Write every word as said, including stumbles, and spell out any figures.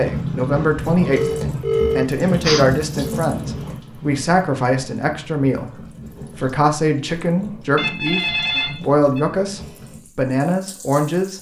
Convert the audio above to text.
November twenty-eighth, and to imitate our distant friends, we sacrificed an extra meal. Fricasseed chicken, jerked beef, boiled yuccas, bananas, oranges,